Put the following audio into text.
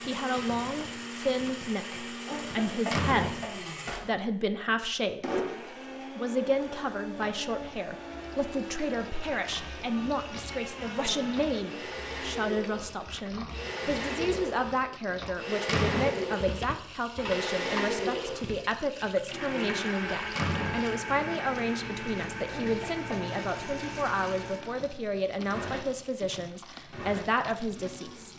He had a long, thin neck, and his head, that had been half shaved, was again covered by short hair. "Let the traitor perish, and not disgrace the Russian name!" shouted Rostopchín. His disease was of that character which would admit of exact calculation in respect to the epoch of its termination in death, and it was finally arranged between us that he would send for me about 24 hours before the period announced by his physicians as that of his decease.